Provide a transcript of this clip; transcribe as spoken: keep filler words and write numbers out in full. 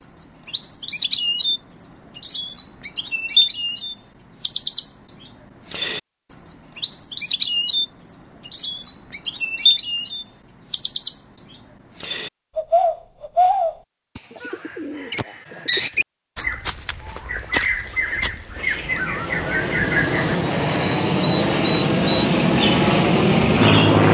(no speech)